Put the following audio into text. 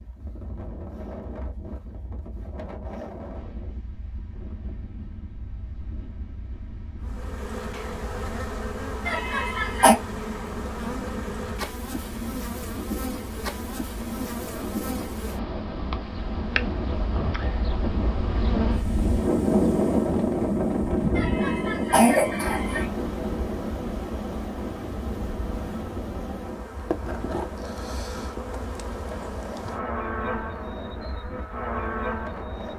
(no speech)